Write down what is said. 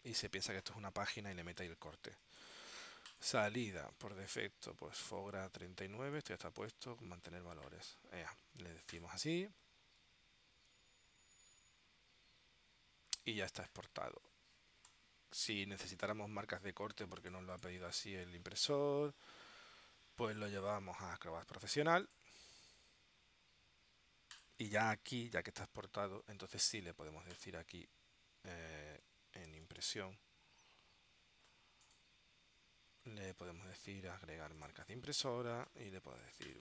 y se piensa que esto es una página y le mete ahí el corte. Salida, por defecto, pues Fogra 39, esto ya está puesto, mantener valores. Le decimos así. Y ya está exportado. Si necesitáramos marcas de corte porque nos lo ha pedido así el impresor, pues lo llevamos a Acrobat Profesional. Y ya aquí, ya que está exportado, entonces sí le podemos decir aquí en impresión. Le podemos decir agregar marcas de impresora y le podemos decir